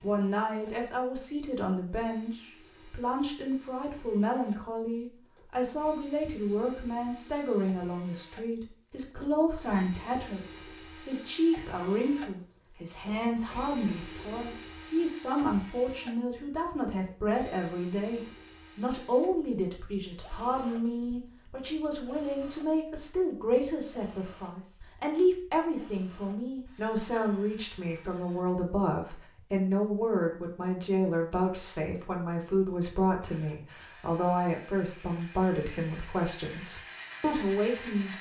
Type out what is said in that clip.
One night, as I was seated on the bench, plunged in frightful melancholy, I saw a belated workman staggering along the street. His clothes are in tatters, his cheeks are wrinkled, his hands hardened with toil. He is some unfortunate who does not have bread every day. Not only did Brigitte pardon me, but she was willing to make a still greater sacrifice and leave everything for me. No sound reached me from the world above, and no word would my jailer vouchsafe when my food was brought to me, although I at first bombarded him with questions. Do not awaken me,